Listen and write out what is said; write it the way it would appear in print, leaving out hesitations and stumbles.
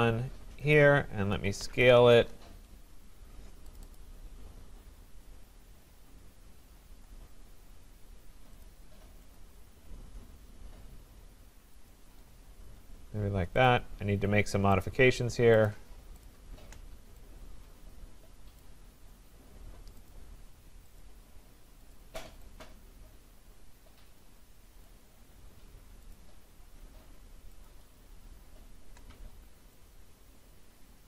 here, and let me scale it. Maybe like that. I need to make some modifications here.